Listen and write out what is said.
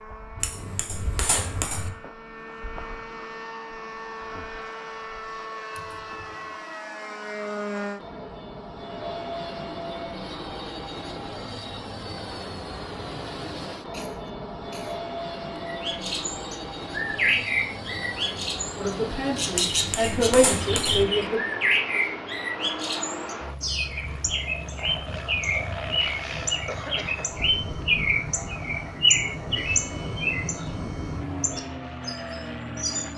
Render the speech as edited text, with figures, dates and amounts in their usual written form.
Put up the pantry and her ladyship, maybe a bit.